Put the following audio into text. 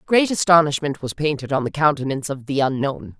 Great astonishment was painted on the countenance of the unknown.